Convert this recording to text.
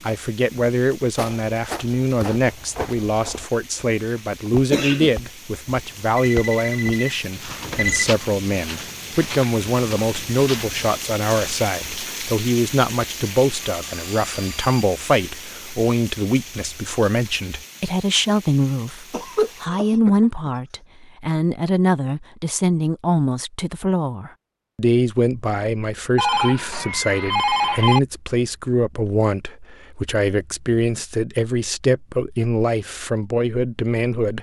I forget whether it was on that afternoon or the next that we lost Fort Slater, but lose it we did, with much valuable ammunition and several men. Whitcomb was one of the most notable shots on our side, though he was not much to boast of in a rough and tumble fight, owing to the weakness before mentioned. It had a shelving roof, high in one part, and at another descending almost to the floor. Days went by, my first grief subsided, and in its place grew up a want, which I have experienced at every step in life from boyhood to manhood.